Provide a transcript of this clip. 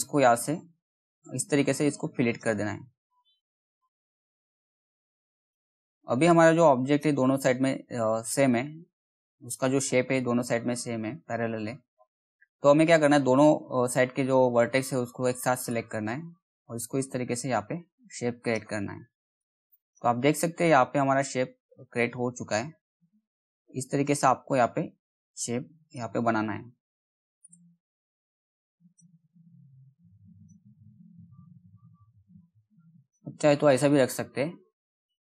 इसको यहाँ से इस तरीके से इसको फिलेट कर देना है। अभी हमारा जो ऑब्जेक्ट है दोनों साइड में सेम है, उसका जो शेप है दोनों साइड में सेम है, पैरेलल है। तो हमें क्या करना है, दोनों साइड के जो वर्टेक्स है उसको एक साथ सिलेक्ट करना है और इसको इस तरीके से यहाँ पे शेप क्रिएट करना है। तो आप देख सकते हैं यहाँ पे हमारा शेप क्रिएट हो चुका है। इस तरीके से आपको यहाँ पे शेप यहाँ पे बनाना है। चाहे तो ऐसा भी रख सकते हैं,